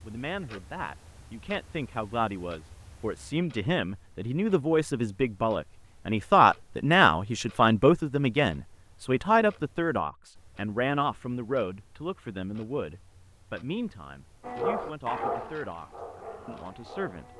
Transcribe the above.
When the man heard that, you can't think how glad he was, for it seemed to him that he knew the voice of his big bullock, and he thought that now he should find both of them again. So he tied up the third ox, and ran off from the road to look for them in the wood. But meantime, the youth went off with the third ox. He didn't want a servant,